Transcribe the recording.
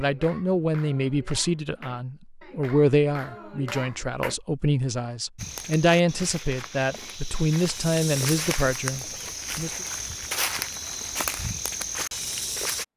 I don't know when they may be proceeded on or where they are, rejoined Traddles, opening his eyes. And I anticipate that between this time and his departure,